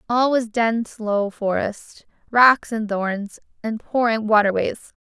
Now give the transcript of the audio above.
All was dense, low forest, rocks and thorns, and pouring waterways.